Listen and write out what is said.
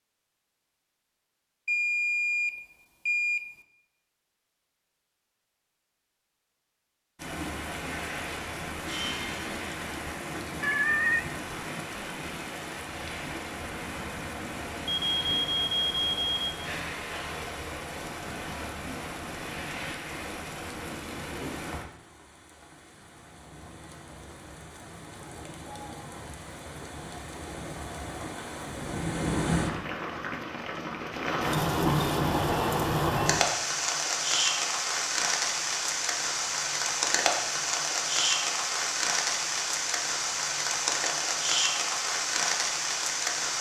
(no speech)